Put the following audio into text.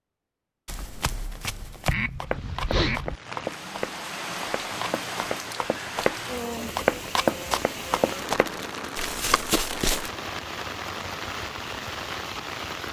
(no speech)